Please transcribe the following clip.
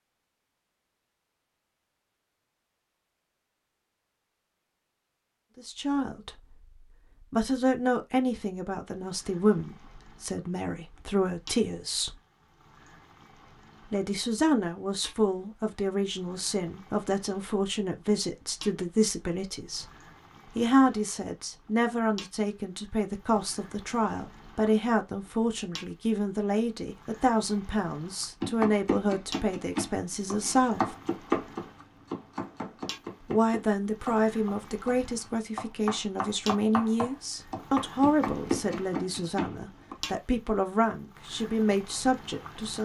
"This child. But I don't know anything about the nasty woman," said Mary through her tears. Lady Susanna was full of the original sin of that unfortunate visit to the Disabilities. He had, he said, never undertaken to pay the cost of the trial, but he had unfortunately given the lady £1,000 to enable her to pay the expenses herself. Why then deprive him of the greatest gratification of his remaining years? Not horrible, said Lady Susanna, that people of rank should be made subject to such